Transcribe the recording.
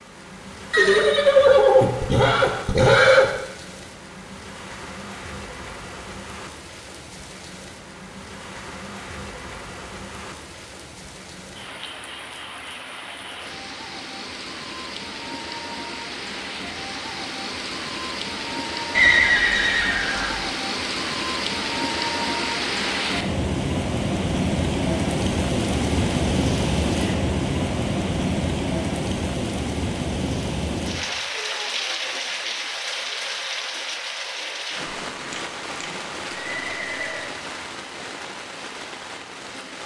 (no speech)